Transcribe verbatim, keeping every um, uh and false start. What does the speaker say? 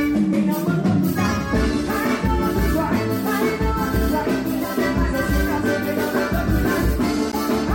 (no speech)